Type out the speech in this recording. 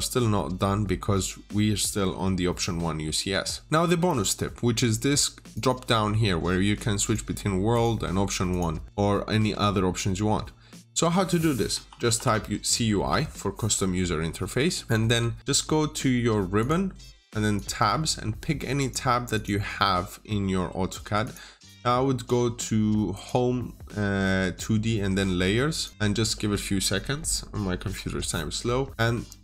still not done because we are still on the option 1 UCS. Now the bonus tip, which is this drop down here where you can switch between world and option 1 or any other options you want. So how to do this? Just type CUI for custom user interface and then just go to your ribbon and then tabs and pick any tab that you have in your AutoCAD. I would go to home 2D and then layers and just give it a few seconds. My computer's time is slow, and